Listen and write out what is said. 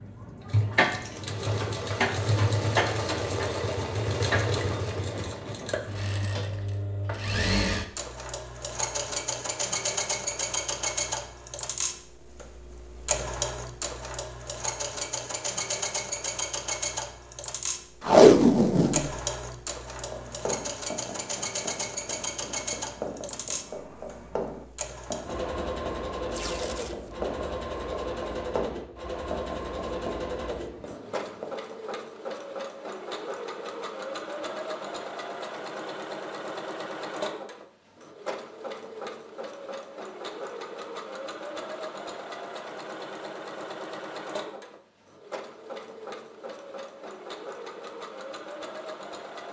(no speech)